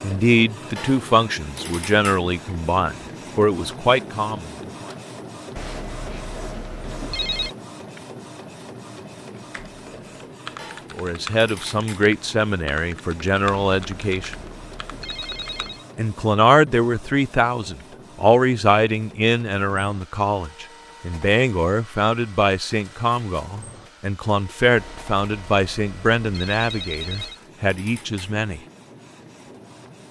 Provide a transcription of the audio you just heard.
Indeed, the two functions were generally combined, for it was quite common. Or as head of some great seminary for general education. In Clonard there were 3,000, all residing in and around the college. In Bangor, founded by St. Comgall, and Clonfert, founded by St. Brendan the Navigator, had each as many.